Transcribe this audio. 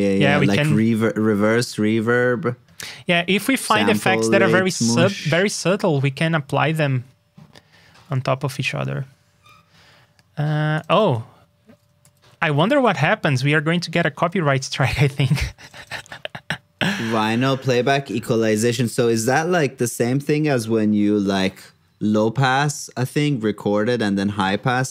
Yeah, we like can reverse reverb. Yeah, if we find effects that are very subtle, we can apply them on top of each other. Oh, I wonder what happens. We are going to get a copyright strike, I think. Vinyl playback equalization. So is that like the same thing as when you like low pass a thing, record it, and then high pass